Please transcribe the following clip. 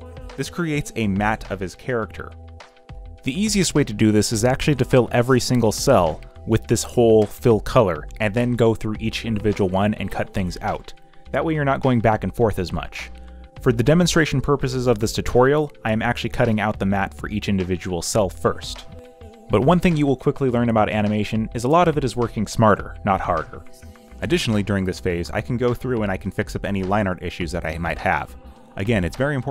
This creates a matte of his character. The easiest way to do this is actually to fill every single cell with this whole fill color, and then go through each individual one and cut things out. That way you're not going back and forth as much. For the demonstration purposes of this tutorial, I am actually cutting out the matte for each individual cell first. But one thing you will quickly learn about animation is a lot of it is working smarter, not harder. Additionally, during this phase, I can go through and I can fix up any line art issues that I might have. Again, it's very important